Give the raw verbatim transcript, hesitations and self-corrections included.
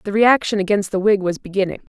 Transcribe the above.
The reaction against the wig was beginning.